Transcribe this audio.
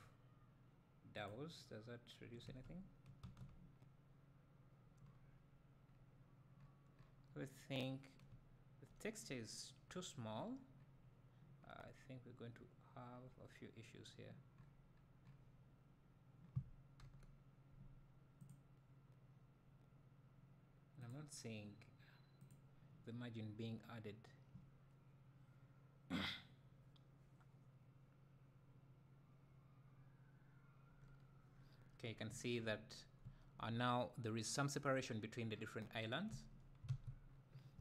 Davos. Does that reduce anything? We think the text is too small. I think we're going to have a few issues here. And I'm not seeing the margin being added. Okay, you can see that now there is some separation between the different islands.